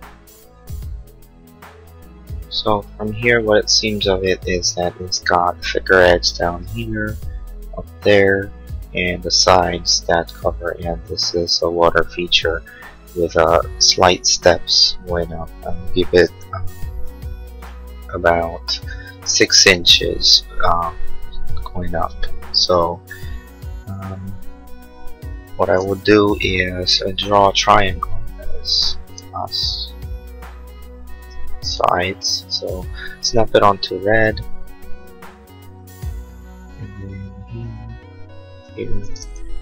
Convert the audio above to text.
So from here, what it seems of it is that it's got figureheads down here, up there, and the sides that cover, and this is a water feature with slight steps going up. I'll give it about 6 inches going up. So what I will do is draw a triangle as sides. So snap it onto red, and then here.